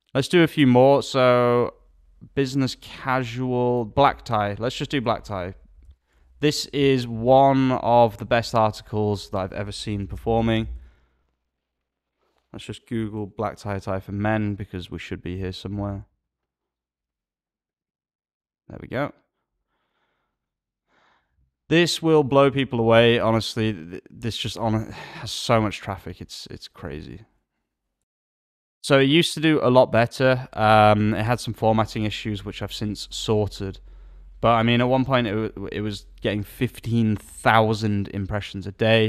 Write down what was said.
Let's do a few more. So business casual, black tie. Let's just do black tie. This is one of the best articles that I've ever seen performing. Let's just Google black tie for men because we should be here somewhere. There we go. This will blow people away. Honestly, this just has so much traffic. It's crazy. So it used to do a lot better. It had some formatting issues, which I've since sorted. But I mean, at one point, it was getting 15,000 impressions a day.